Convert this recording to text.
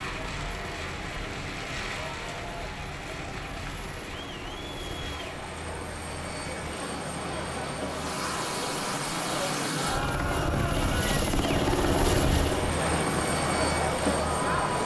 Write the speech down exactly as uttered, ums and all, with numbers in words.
(no speech)